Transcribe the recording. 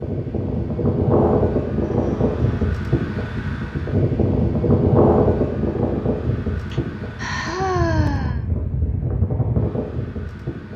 (no speech)